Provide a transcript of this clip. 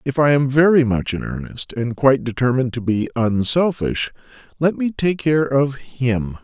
If I am very much in earnest and quite determined to be unselfish, let me take care of him